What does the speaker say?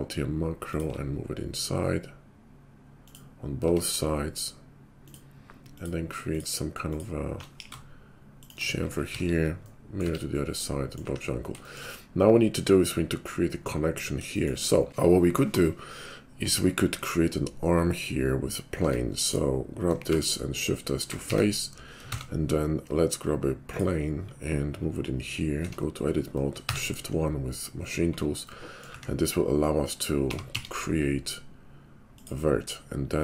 here macro and move it inside on both sides, and then create some kind of a chamfer here, mirror to the other side and both jungle. Now what we need to do is we need to create a connection here. So what we could do is we could create an arm here with a plane. So grab this and shift S to face, and then let's grab a plane and move it in here. Go to edit mode, shift 1 with machine tools, and this will allow us to create a vert, and then